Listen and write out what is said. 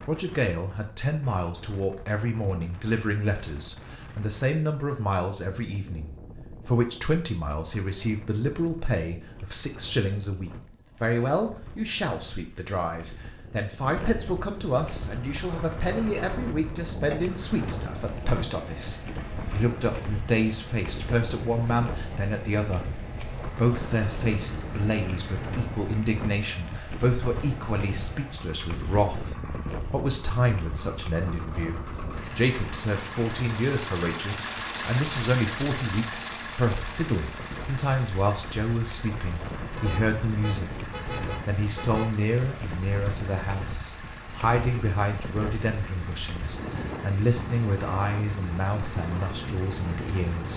Roger Gale had 10 miles to walk every morning delivering letters, and the same number of miles every evening, for which 20 miles he received the liberal pay of 6s. a week. "Very well, you shall sweep the drive. Then 5d. will come to us, and you shall have a penny every week to spend in sweetstuff at the post office." He looked up with dazed face first at one man, then at the other. Both their faces blazed with equal indignation. Both were equally speechless with wrath. What was time with such an end in view? Jacob served 14 years for Rachel, and this was only 40 weeks for a fiddle. Sometimes whilst Joe was sweeping, he heard the music. Then he stole nearer and nearer to the house, hiding behind rhododendron bushes, and listening with eyes and mouth and nostrils and ears.